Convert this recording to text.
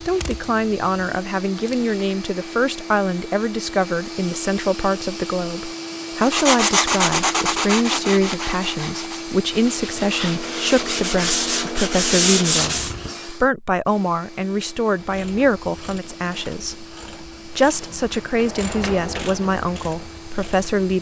Don't decline the honor of having given your name to the first island ever discovered in the central parts of the globe. How shall I describe the strange series of passions which in succession shook the breast of Professor Liedenbrock, burnt by Omar and restored by a miracle from its ashes? Just such a crazed enthusiast was my uncle, Professor Liedenbrock.